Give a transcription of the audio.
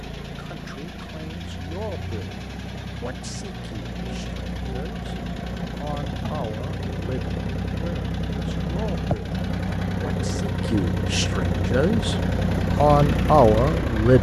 country claims your bill. What seek you, strangers? On our living words, your bill. What seek you, strangers? On our living